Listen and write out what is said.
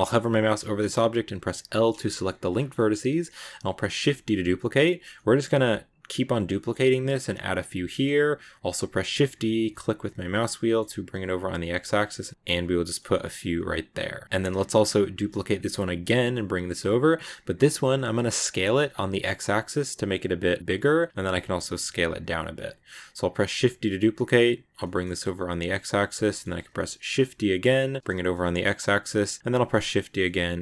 I'll hover my mouse over this object and press L to select the linked vertices, and I'll press Shift D to duplicate. We're just going to keep on duplicating this and add a few here. Also press Shift D, click with my mouse wheel to bring it over on the x-axis, and we will just put a few right there. And then let's also duplicate this one again and bring this over. But this one, I'm going to scale it on the x-axis to make it a bit bigger, and then I can also scale it down a bit. So I'll press Shift D to duplicate. I'll bring this over on the x-axis, and then I can press Shift D again, bring it over on the x-axis, and then I'll press Shift D again,